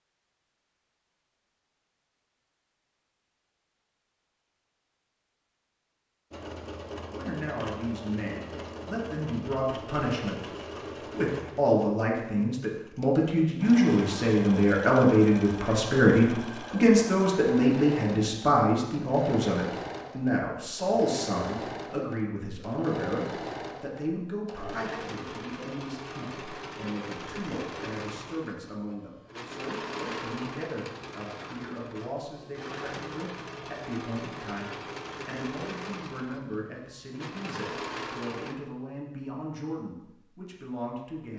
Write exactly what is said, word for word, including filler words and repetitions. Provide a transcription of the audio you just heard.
Where now are these men? Let them be brought to punishment, with all the like things that multitudes usually say when they are elevated with prosperity, against those that lately had despised the authors of it. Now Saul's side agreed with his armor-bearer that they would go privately to the enemy's camp, and make a tumult and a disturbance among them. So they came together, out of fear of the losses they were threatened with, at the appointed time, and the multitude were numbered at the city Bezek, going into the land beyond Jordan, which belonged to Gad.